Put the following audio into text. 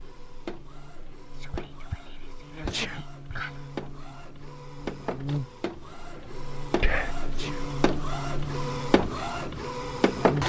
Pikachu.